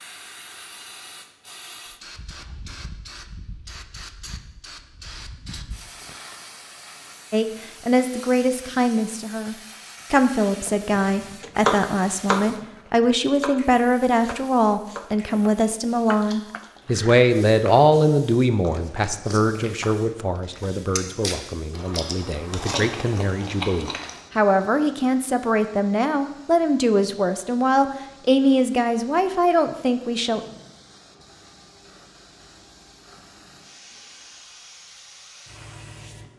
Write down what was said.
And as the greatest kindness to her. Come, Philip, said Guy, at that last moment. I wish you would think better of it after all, and come with us to Milan. His way led all in the dewy morn, past the verge of Sherwood Forest, where the birds were welcoming the lovely day with a great canary jubilee. However, he can't separate them now. Let him do his worst, and while Amy is Guy's wife, I don't think we shall...